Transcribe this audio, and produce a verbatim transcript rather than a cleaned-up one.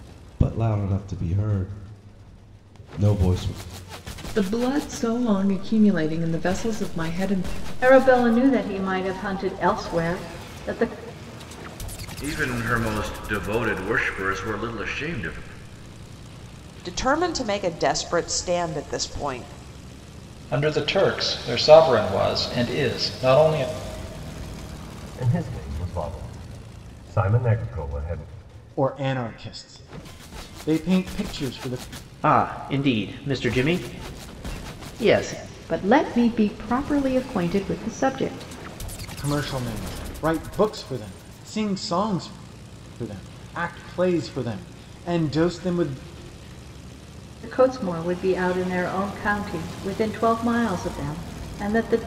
but loud enough to be heard. No voice was. The blood so long accumulating in the vessels of my head and... Arabella knew that he might have hunted elsewhere, that the... Even her most devoted worshippers were a little ashamed of him. Determined to make a desperate stand at this point. Under the Turks, their sovereign was, and is, not only a... And his name was Vava. Simon Agricola had... Or anarchists. They paint pictures for the... Ah, indeed, Mister Jimmy. Yes. But let me be properly acquainted with the subject. Commercial men write books for them, sing songs for them, act plays for them, and dose them with... The Cottesmore would be out in their own county, within twelve miles of them, and that the